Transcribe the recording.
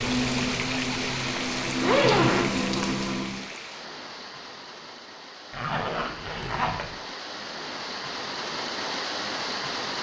(no speech)